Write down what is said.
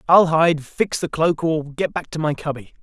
I'll hide, fix the cloak, or get back to my cubby.